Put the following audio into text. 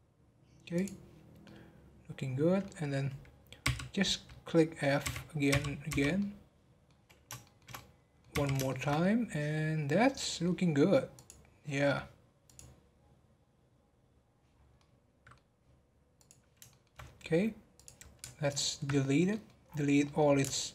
Okay, looking good. And then just click F again one more time, and that's looking good. Yeah. Okay, let's delete it. Delete all its